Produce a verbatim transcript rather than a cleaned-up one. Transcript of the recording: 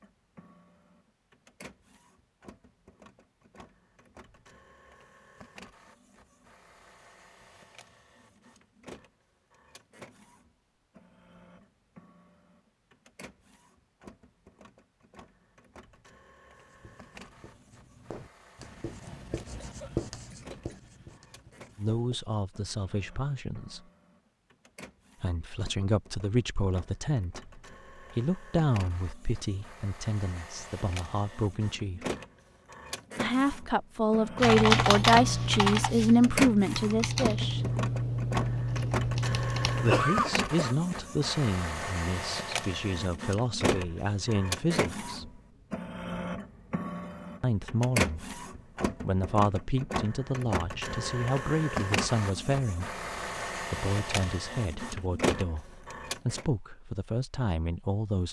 Those of the selfish passions. And fluttering up to the ridgepole of the tent, he looked down with pity and tenderness upon the heartbroken chief. A half cupful of grated or diced cheese is an improvement to this dish. The case is not the same in this species of philosophy as in physics. Ninth morning, when the father peeped into the lodge to see how bravely his son was faring, the boy turned his head toward the door, and spoke for the first time in all those